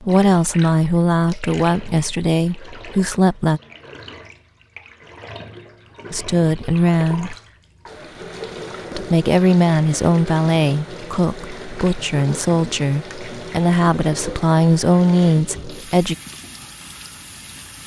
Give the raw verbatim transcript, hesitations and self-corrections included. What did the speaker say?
What else am I who laughed or wept yesterday, who slept left, stood and ran? Make every man his own valet, cook, butcher and soldier, in the habit of supplying his own needs, education,